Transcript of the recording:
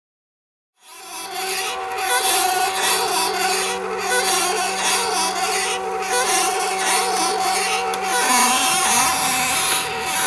(no speech)